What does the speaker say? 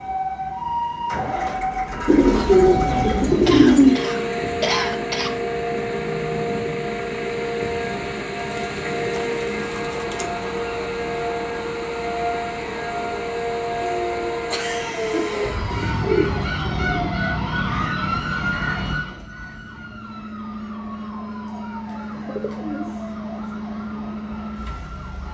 (no speech)